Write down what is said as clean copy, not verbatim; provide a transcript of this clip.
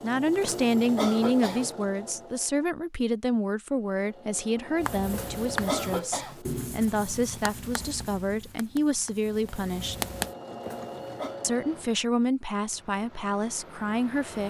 Not understanding the meaning of these words, the servant repeated them word for word as he had heard them to his mistress, and thus his theft was discovered, and he was severely punished. A certain fisherwoman passed by a palace, crying her fish